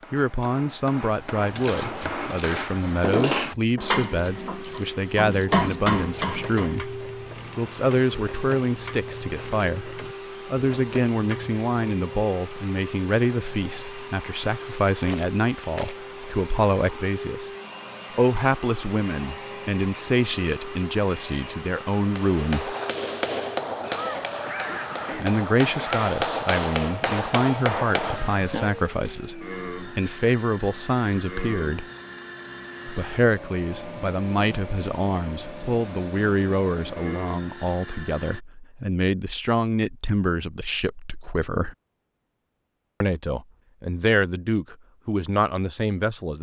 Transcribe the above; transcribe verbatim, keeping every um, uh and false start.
Hereupon some brought dried wood, others from the meadows leaves for beds, which they gathered in abundance for strewing, whilst others were twirling sticks to get fire. Others again were mixing wine in the bowl and making ready the feast, after sacrificing at nightfall to Apollo Ecbasius. O hapless women, and insatiate in jealousy to their own ruin! And the gracious goddess, Irene, inclined her heart to pious sacrifices, and favourable signs appeared. But Heracles, by the might of his arms, pulled the weary rowers along all together, and made the strong-knit timbers of the ship to quiver. And there the Duke, who was not on the same vessel as